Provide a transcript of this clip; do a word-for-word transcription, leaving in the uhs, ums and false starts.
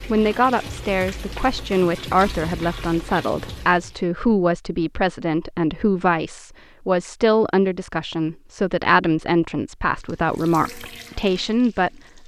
When they got upstairs, the question which Arthur had left unsettled, as to who was to be president and who vice, was still under discussion, so that Adam's entrance passed without remark. But